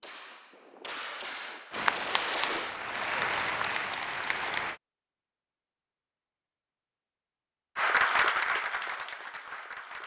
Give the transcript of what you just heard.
(no speech)